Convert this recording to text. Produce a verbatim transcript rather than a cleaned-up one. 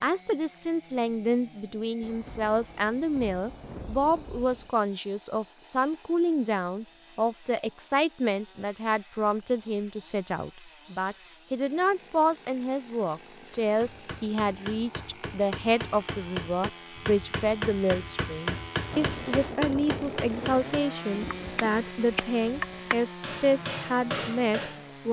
As the distance lengthened between himself and the mill, Bob was conscious of some cooling down of the excitement that had prompted him to set out. But he did not pause in his walk till he had reached the head of the river which fed the mill stream. It's with a leap of exultation that the thing his fist had met